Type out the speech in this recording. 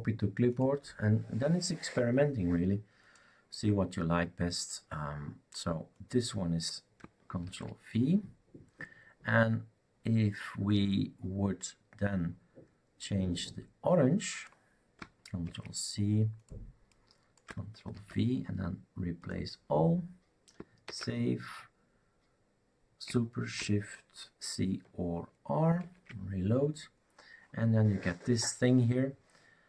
Copy to clipboard, and then it's experimenting really. See what you like best. So this one is Ctrl V, and if we would then change the orange, Ctrl C, Ctrl V, and then replace all, save, Super Shift C or R, reload, and then you get this thing here.